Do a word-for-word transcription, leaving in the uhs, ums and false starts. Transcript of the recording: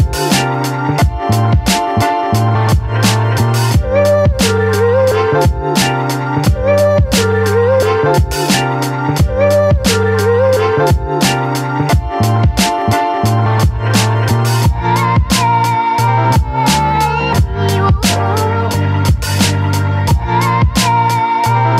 (no speech)